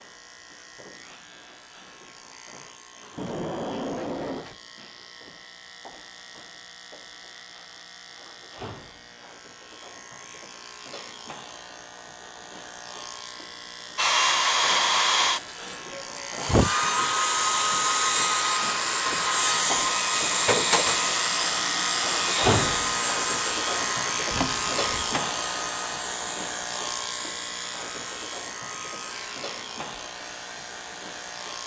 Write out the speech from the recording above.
(no speech)